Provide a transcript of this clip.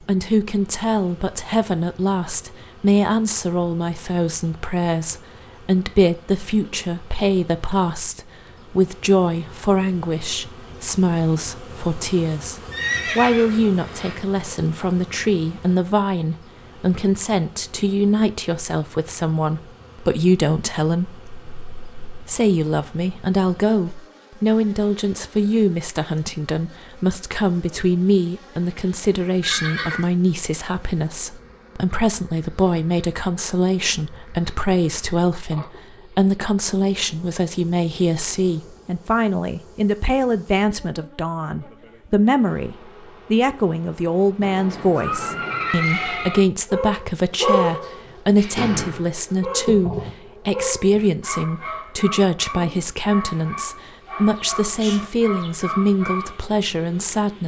And who can tell but heaven at last may answer all my thousand prayers, and bid the future pay the past, with joy for anguish, smiles for tears. Why will you not take a lesson from the tree and the vine, and consent to unite yourself with someone? But you don't, Helen. Say you love me, and I'll go. No indulgence for you, Mr. Huntingdon, must come between me and the consideration of my niece's happiness. And presently the boy made a consolation and praise to Elphin, and the consolation was as you may here see. And finally, in the pale advancement of dawn, the memory, the echoing of the old man's voice, against the back of a chair, an attentive listener too, experiencing, to judge by his countenance, much the same feelings of mingled pleasure and sadness